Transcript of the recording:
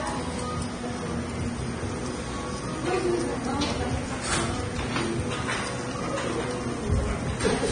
(no speech)